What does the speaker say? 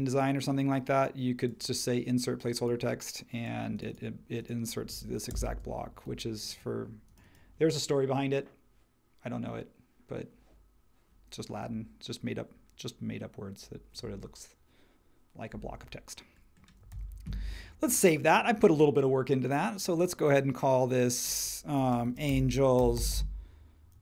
design or something like that, you could just say insert placeholder text, and it inserts this exact block, which is for, there's a story behind it. I don't know it, but it's just Latin. It's just made up words that sort of looks like a block of text. Let's save that. I put a little bit of work into that. So let's go ahead and call this angels